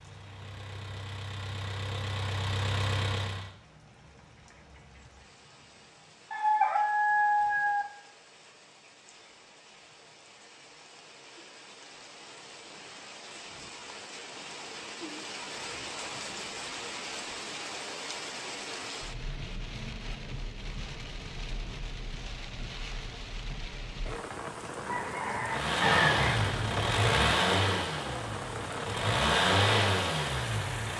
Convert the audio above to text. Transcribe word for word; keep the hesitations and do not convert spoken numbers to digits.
(no speech)